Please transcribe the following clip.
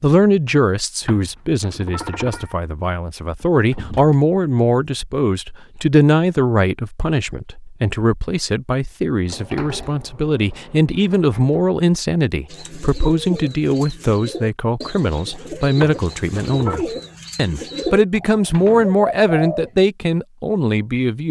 The learned jurists, whose business it is to justify the violence of authority, are more and more disposed to deny the right of punishment, and to replace it by theories of irresponsibility and even of moral insanity, proposing to deal with those they call criminals by medical treatment only. But it becomes more and more evident that they can only be of use